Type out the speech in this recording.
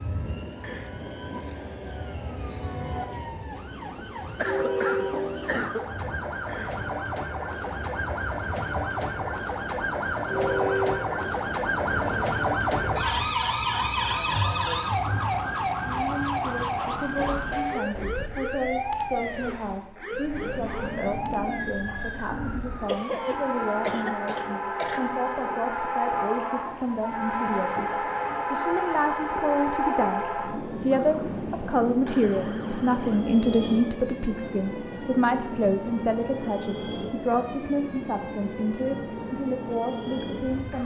Broken heart. He reflected of dancing, the passing to phone, Italia and American, on top that way dripped from them into the ashes. The shilling glass is color to be dark, the other of colored material, is nothing into the heat but the pigskin, with mighty flows and delicate touches, he brought thickness and substance into it until it poured liquidly from